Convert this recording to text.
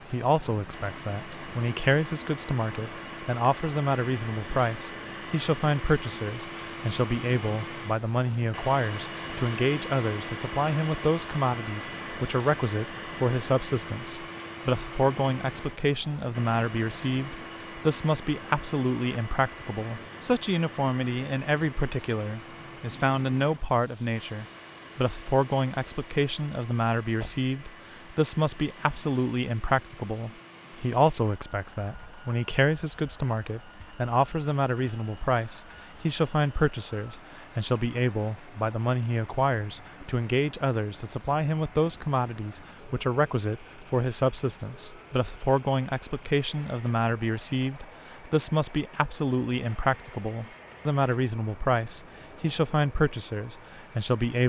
He also expects that, when he carries his goods to market and offers them at a reasonable price, he shall find purchasers, and shall be able, by the money he acquires, to engage others to supply him with those commodities which are requisite for his subsistence. But if the foregoing explication of the matter be received, this must be absolutely impracticable. Such uniformity in every particular is found in no part of nature. But if the foregoing explication of the matter be received, this must be absolutely impracticable. He also expects that, when he carries his goods to market and offers them at a reasonable price, he shall find purchasers, and shall be able, by the money he acquires, to engage others to supply him with those commodities which are requisite for his subsistence. But if the foregoing explication of the matter be received, this must be absolutely impracticable. Them at a reasonable price, he shall find purchasers, and shall be able